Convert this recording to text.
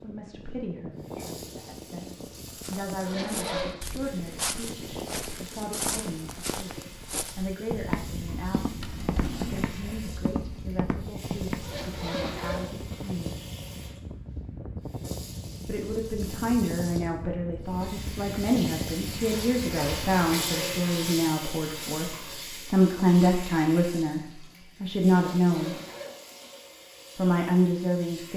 We must pity her, Teresa had said, and as I remembered that extraordinary speech, I saw the agony of the face, and the greater agony in Allen, there came the great irreparable peace between mortality and me. But it would have been kinder, I now bitterly thought, if, like many husbands, he had years ago found for the story he now poured forth some clandestine listener I should not have known. For my undeserving